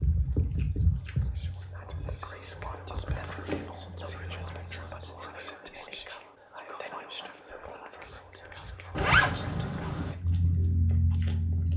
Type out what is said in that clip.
(no speech)